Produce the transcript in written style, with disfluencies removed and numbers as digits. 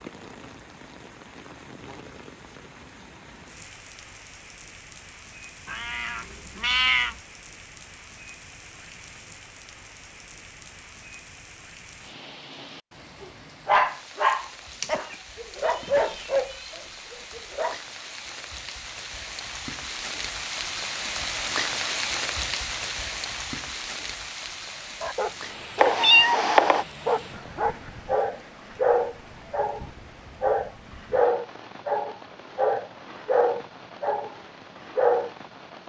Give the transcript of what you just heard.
(no speech)